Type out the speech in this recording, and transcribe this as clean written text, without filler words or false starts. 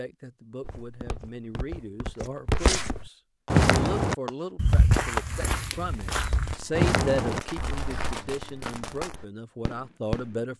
that the book would have many readers or approachers. Look for little practical effects from it, save that of keeping the tradition unbroken of what I thought a better